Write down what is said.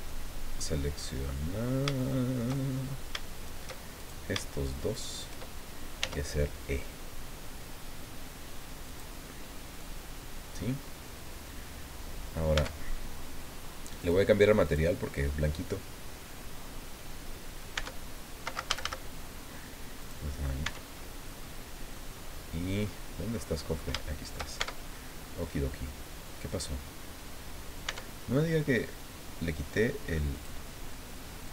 seleccionar estos dos y hacer E. ¿Sí? Ahora le voy a cambiar el material porque es blanquito. Y ¿dónde estás, cofre? Aquí estás. Okidoki. ¿Qué pasó? No me diga que le quité